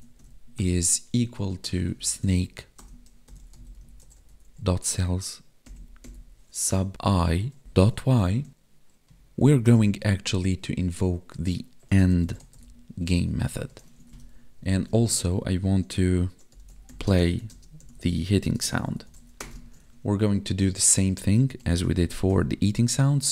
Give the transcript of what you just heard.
is equal to snake.cells sub I.y, we're going actually to invoke the endGame method. And also I want to play the hitting sound. We're going to do the same thing as we did for the eating sound.